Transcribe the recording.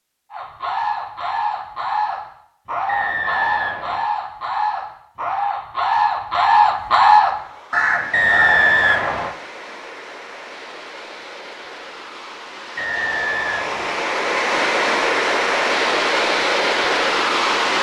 (no speech)